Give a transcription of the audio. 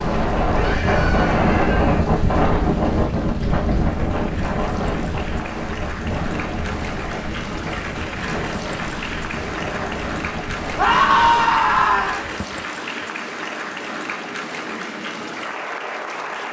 (no speech)